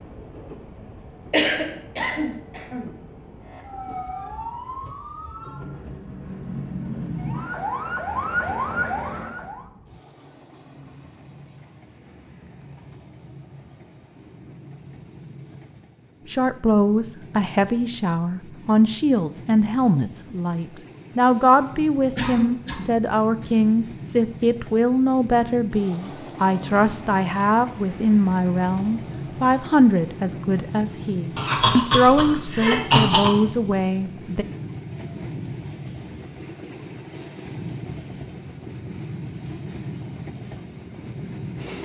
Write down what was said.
Sharp blows a heavy shower on shields and helmets light. Now God be with him, said our King, sith it will no better be. I trust I have within my realm 500 as good as he. Throwing straight their bows away,